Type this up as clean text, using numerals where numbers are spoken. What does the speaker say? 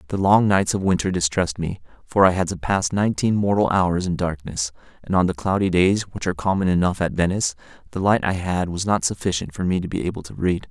The long nights of winter distressed me, for I had to pass 19 mortal hours in darkness, and on the cloudy days, which are common enough at Venice, the light I had was not sufficient for me to be able to read.